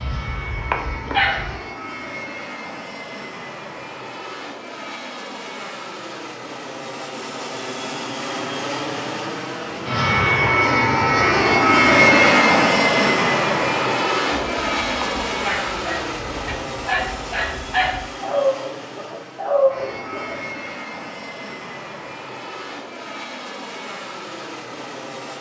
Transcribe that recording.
(no speech)